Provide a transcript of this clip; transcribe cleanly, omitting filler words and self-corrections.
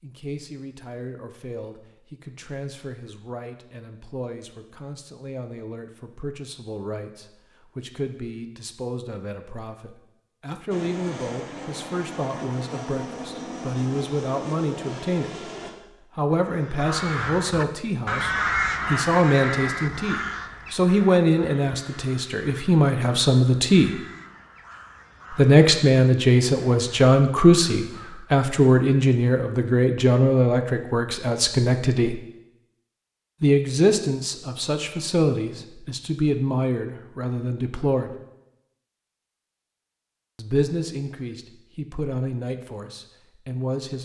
In case he retired or failed, he could transfer his right, and employees were constantly on the alert for purchasable rights, which could be disposed of at a profit. After leaving the boat, his first thought was of breakfast, but he was without money to obtain it. However, in passing a wholesale tea house, he saw a man tasting tea. So he went in and asked the taster if he might have some of the tea. The next man adjacent was John Crucy, afterward engineer of the great General Electric Works at Schenectady. The existence of such facilities is to be admired rather than deplored. As business increased, he put on a night force, and was his